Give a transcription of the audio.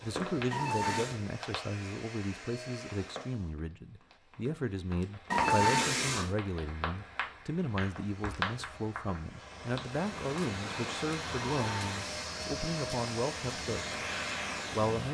The supervision by the government exercises over these places is extremely rigid. The effort is made, by licensing and regulating them, to minimize the evils that must flow from them, and at the back are rooms which serve for dwellings opening upon well-kept gardens, while a